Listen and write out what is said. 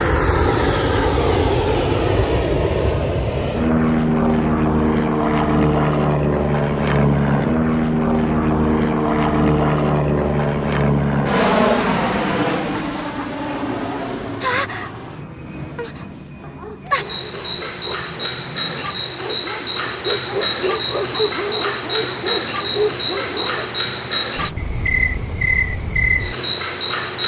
(no speech)